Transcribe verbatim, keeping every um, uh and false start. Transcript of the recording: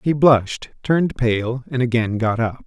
He blushed, turned pale, and again got up.